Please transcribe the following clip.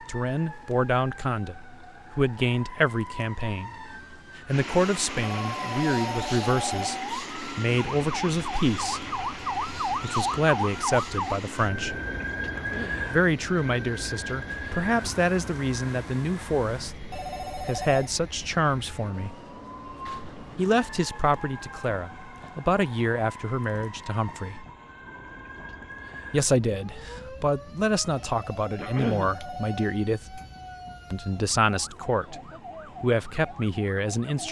Turenne bore down Conde, who had gained every campaign, and the court of Spain, wearied with reverses, made overtures of peace, which was gladly accepted by the French. Very true, my dear sister. Perhaps that is the reason that the New Forest has had such charms for me. He left his property to Clara about a year after her marriage to Humphrey. Yes, I did, but let us not talk about it anymore, my dear Edith, and dishonest court, who have kept me here as an instrument